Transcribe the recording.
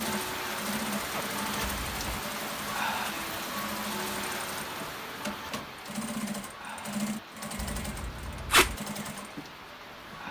(no speech)